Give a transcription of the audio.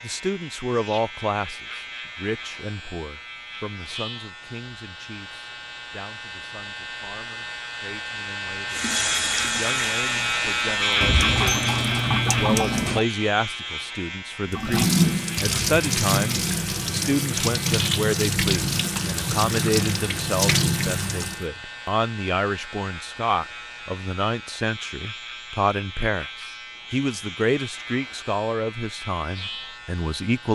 The students were of all classes, rich and poor, from the sons of kings and chiefs down to the sons of farmers, tradesmen, and laborers. Young laymen for general education, as well as ecclesiastical students for the priesthood. At study time, the students went just where they pleased and accommodated themselves as best they could. On the Irish-born Scot of the 9th century taught in Paris. He was the greatest Greek scholar of his time and was equal